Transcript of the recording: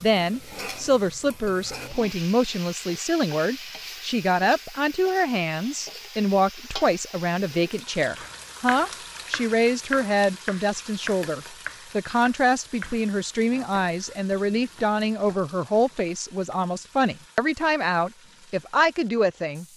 Then, silver slippers pointing motionlessly ceilingward, she got up onto her hands and walked twice around a vacant chair. "Huh?" She raised her head from Dustin's shoulder. The contrast between her streaming eyes and the relief dawning over her whole face was almost funny. "Every time out, if I could do a thing,